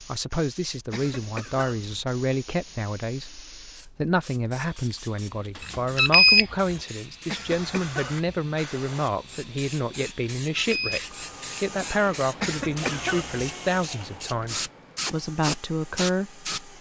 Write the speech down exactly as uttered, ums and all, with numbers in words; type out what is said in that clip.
I suppose this is the reason why diaries are so rarely kept nowadays, that nothing ever happens to anybody. By a remarkable coincidence, this gentleman had never made the remark that he had not yet been in a shipwreck, yet that paragraph could have been written truthfully thousands of times. Was about to occur